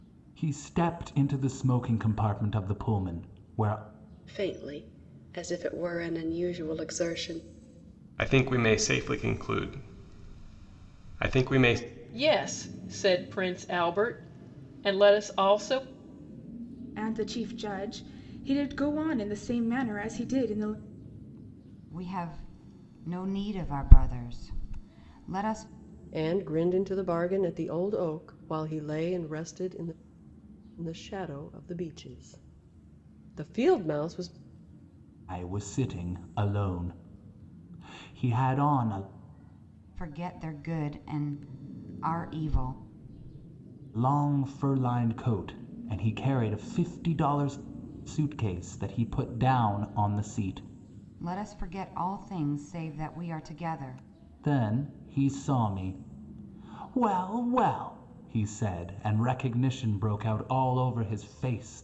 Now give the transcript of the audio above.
He stepped into the smoking compartment of the Pullman, where... Faintly, as if it were an unusual exertion. I think we may safely conclude. Yes, said Prince Albert, and let us also... And the Chief Judge, he did go on in the same manner as he did in the... We have no need of our brothers. Let us... And grinned into the bargain at the old oak while he lay and rested in the shadow of the beeches. The field mouse was... I was sitting alone. He had on a... Forget their good and our evil. Long fur-lined coat, and he carried a $50 suitcase that he put down on the seat. Let us forget all things save that we are together. Then he saw me. Well, well, he said, and recognition broke out all over his face.